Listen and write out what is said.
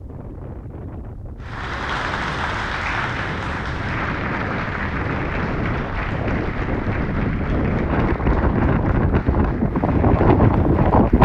(no speech)